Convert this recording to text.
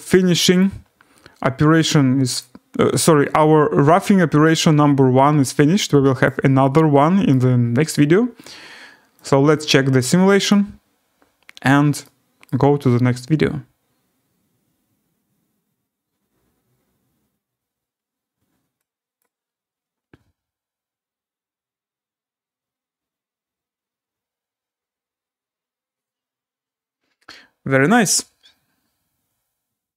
finishing operation is, our roughing operation number 1 is finished. We will have another one in the next video. So let's check the simulation and go to the next video. Very nice.